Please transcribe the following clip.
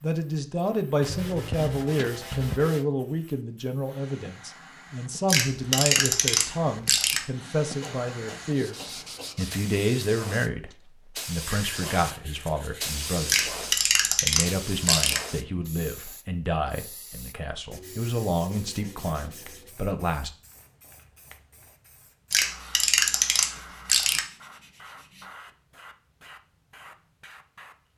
That it is dotted by single cavaliers can very little weaken the general evidence, and some who deny it with their tongues confess it by their fears. In a few days they were married, and the prince forgot his father and his brothers, and made up his mind that he would live and die in the castle. It was a long and steep climb, but at last